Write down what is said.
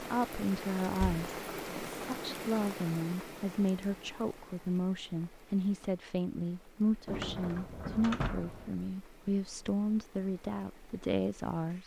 up into her eyes. Such love in them as made her choke with emotion, and he said faintly, Mutoshin, do not grieve for me. We have stormed the redoubt. The day is ours.